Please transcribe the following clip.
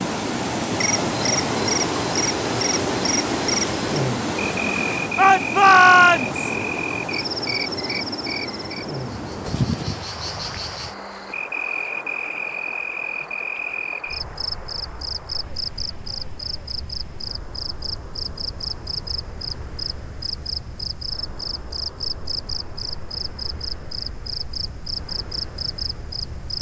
Advance!